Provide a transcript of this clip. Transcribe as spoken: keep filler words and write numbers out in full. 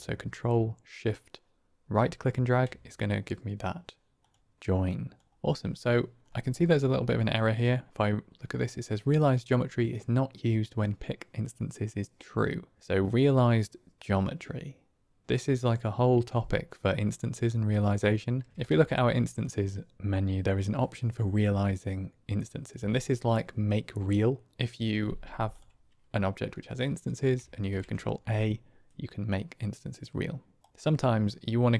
So Control Shift right click and drag is going to give me that join. Awesome. So I can see there's a little bit of an error here. If I look at this, it says realized geometry is not used when pick instances is true. So realized geometry. This is like a whole topic for instances and realization. If we look at our instances menu, there is an option for realizing instances. And this is like make real. If you have an object which has instances and you go Control A, you can make instances real. Sometimes you want to